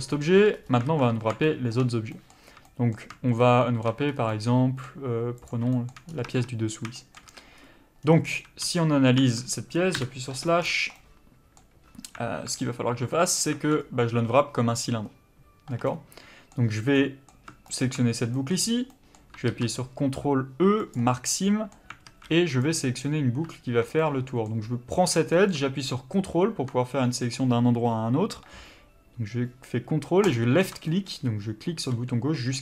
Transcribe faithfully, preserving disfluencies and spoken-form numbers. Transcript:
cet objet. Maintenant, on va unwrapper les autres objets. Donc, on va unwrapper, par exemple, euh, prenons la pièce du dessous ici. Donc, si on analyse cette pièce, j'appuie sur slash, euh, ce qu'il va falloir que je fasse, c'est que bah, je l'unwrap comme un cylindre. D'accord? Donc, je vais sélectionner cette boucle ici, je vais appuyer sur contrôle E, marque sim, et je vais sélectionner une boucle qui va faire le tour. Donc, je prends cette edge, j'appuie sur contrôle pour pouvoir faire une sélection d'un endroit à un autre. Donc, je fais contrôle et je left click, donc je clique sur le bouton gauche jusqu'à